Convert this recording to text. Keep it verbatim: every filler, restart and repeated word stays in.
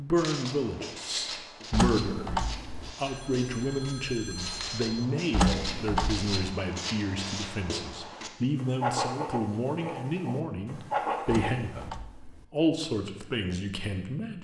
Burn villages. Murder. Outrage women and children. They nail their prisoners by the ears to the fences. Leave them in cell till morning, and in the morning, they hang them. All sorts of things you can't imagine.